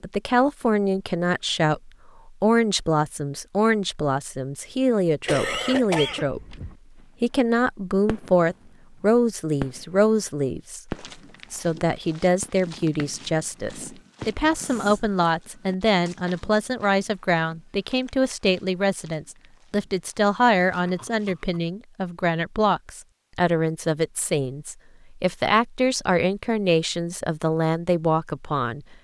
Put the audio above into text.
But the Californian cannot shout, orange blossoms, heliotrope, heliotrope. He cannot boom forth, rose leaves, so that he does their beauties justice. They passed some open lots, and then, on a pleasant rise of ground, they came to a stately residence, lifted still higher on its underpinning of granite blocks. Utterance of its scenes. If the actors are incarnations of the land they walk upon,